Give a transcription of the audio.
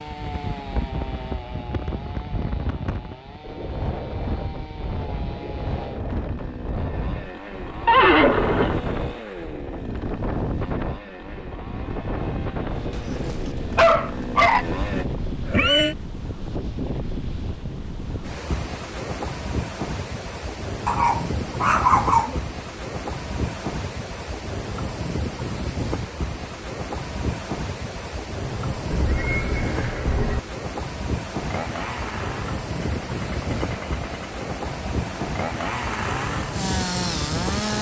(no speech)